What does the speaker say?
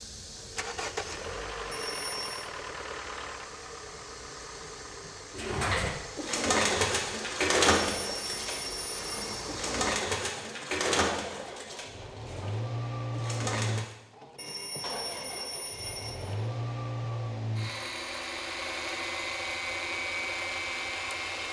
(no speech)